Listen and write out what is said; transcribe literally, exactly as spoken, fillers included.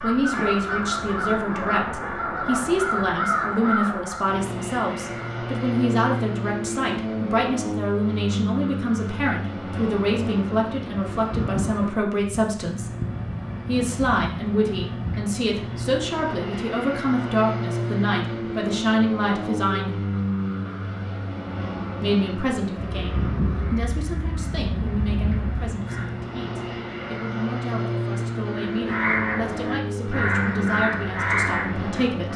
When these rays reach the observer direct, he sees the lamps are luminiferous bodies themselves, but when he is out of their direct sight, the brightness of their illumination only becomes apparent through the rays being collected and reflected by some appropriate substance. He is sly and witty, and seeth so sharply that he overcometh darkness of the night by the shining light of his eye. Made me a present of the game, and as we sometimes think when we make anyone a present of something to eat, it would be more delicate for us to go away immediately, lest it might be supposed we desire to be asked to stop and partake of it.